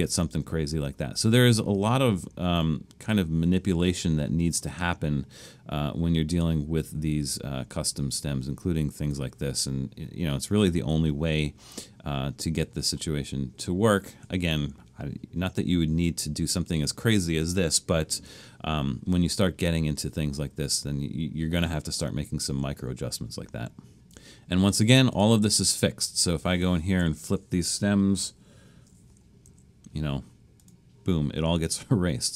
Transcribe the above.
get something crazy like that. So there is a lot of kind of manipulation that needs to happen when you're dealing with these custom stems, including things like this. And, you know, it's really the only way to get the situation to work. Again, not that you would need to do something as crazy as this, but when you start getting into things like this, then you're going to have to start making some micro adjustments like that. And once again, all of this is fixed. So if I go in here and flip these stems, you know, boom, it all gets erased.